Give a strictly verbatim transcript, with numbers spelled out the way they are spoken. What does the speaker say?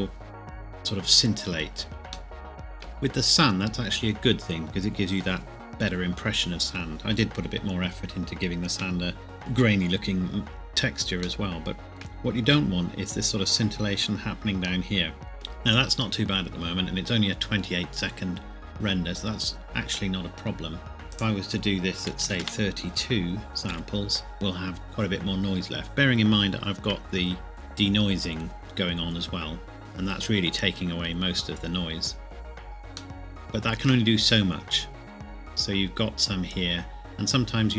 sort of scintillate. With the sand, that's actually a good thing because it gives you that better impression of sand. I did put a bit more effort into giving the sand a grainy looking texture as well, but what you don't want is this sort of scintillation happening down here. Now that's not too bad at the moment, and it's only a twenty-eight second render, so that's actually not a problem. If I was to do this at say thirty-two samples, we'll have quite a bit more noise left, bearing in mind that I've got the denoising going on as well, and that's really taking away most of the noise. But that can only do so much. So you've got some here, and sometimes